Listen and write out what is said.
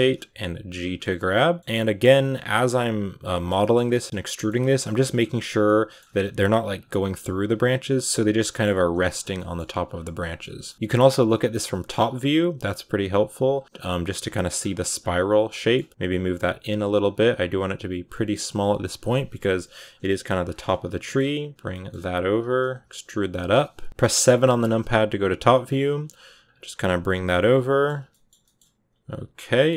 and G to grab. And again, as I'm modeling this and extruding this, I'm just making sure that they're not like going through the branches, so they just kind of are resting on the top of the branches. You can also look at this from top view. That's pretty helpful, just to kind of see the spiral shape. Maybe move that in a little bit. I do want it to be pretty small at this point because it is kind of the top of the tree. Bring that over, extrude that up. Press 7 on the numpad to go to top view. Just kind of bring that over. Okay,